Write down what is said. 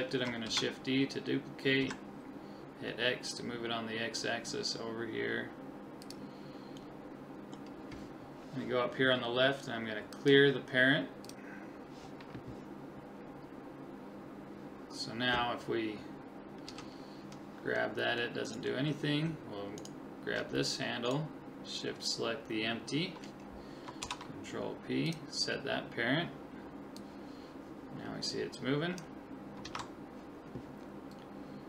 I'm going to Shift D to duplicate, hit X to move it on the X-axis over here. I'm going to go up here on the left and I'm going to clear the parent. So now if we grab that, it doesn't do anything. We'll grab this handle, Shift select the empty, Control P, set that parent. Now we see it's moving.